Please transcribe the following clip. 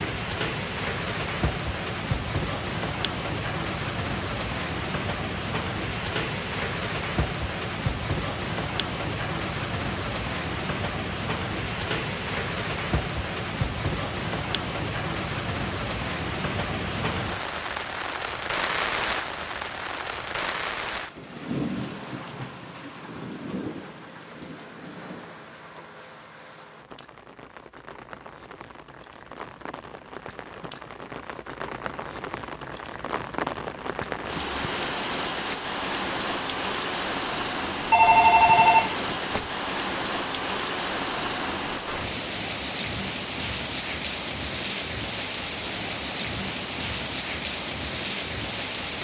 (no speech)